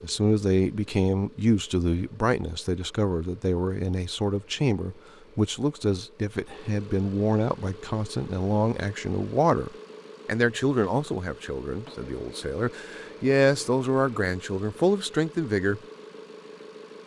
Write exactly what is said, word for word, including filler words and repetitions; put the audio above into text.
As soon as they became used to the brightness, they discovered that they were in a sort of chamber which looks as if it had been worn out by constant and long action of water. "And their children also have children," said the old sailor. "Yes, those are our grandchildren, full of strength and vigor."